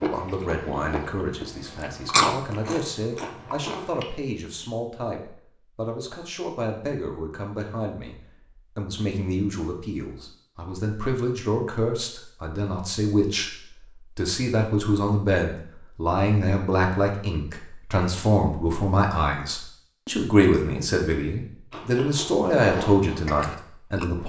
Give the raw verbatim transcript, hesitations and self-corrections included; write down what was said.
bottle of red wine encourages these fancies. What can I do, say? I should have thought a page of small type, but I was cut short by a beggar who had come behind me and was making the usual appeals. I was then privileged or cursed, I dare not say which, to see that which was on the bed, lying there black like ink, transformed before my eyes. "You agree with me," said Villiers, "that in the story I have told you tonight, and in the